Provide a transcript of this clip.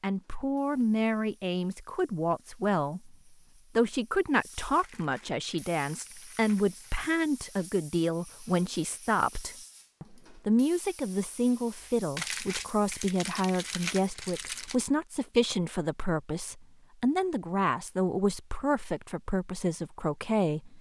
and poor Mary Ames could waltz well, though she could not talk much as she danced, and would pant a good deal when she stopped. The music of the single fiddle which Crosbie had hired from Guestwick was not sufficient for the purpose, and then the grass, though it was perfect for purposes of croquet,